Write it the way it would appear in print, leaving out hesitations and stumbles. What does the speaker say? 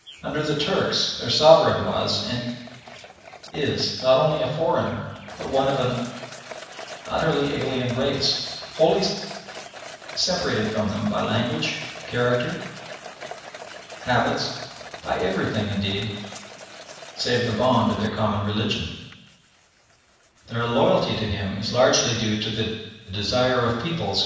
Under the Turks, their sovereign was and is not only a foreigner, but one of an utterly alien race, wholly separated from them by language, character, habits, by everything indeed, save the bond of their common religion. Their loyalty to him is largely due to the desire of peoples